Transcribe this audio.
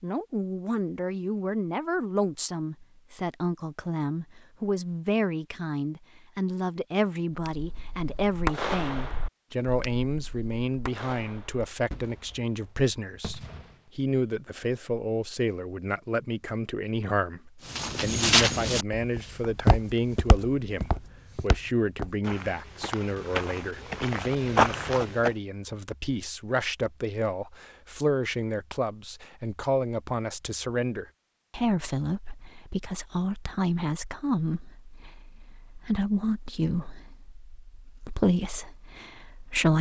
"No wonder you were never lonesome," said Uncle Clem, who was very kind, and loved everybody and everything. General Ames remained behind to effect an exchange of prisoners. He knew that the faithful old sailor would not let me come to any harm, and even if I had managed for the time being to elude him, was sure to bring me back sooner or later. In vain the 4 guardians of the peace rushed up the hill, flourishing their clubs and calling upon us to surrender. "Here, Philip, because our time has come, and I want you. Please, shall